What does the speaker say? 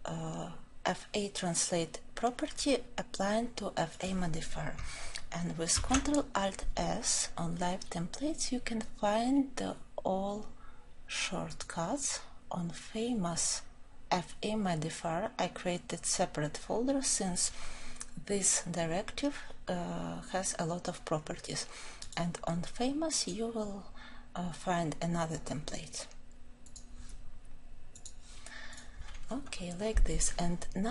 FA translate property applied to FA modifier. And with Ctrl-Alt-S on live templates, you can find all shortcuts on famous FA modifier. I created separate folder since this directive has a lot of properties, and on famous you will find another template. Okay, like this. And now